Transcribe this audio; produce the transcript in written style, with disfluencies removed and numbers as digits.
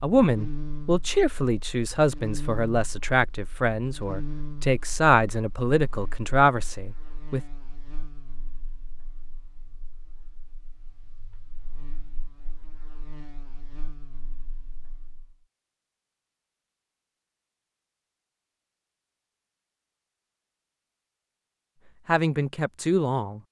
A woman will cheerfully choose husbands for her less attractive friends or take sides in a political controversy with having been kept too long.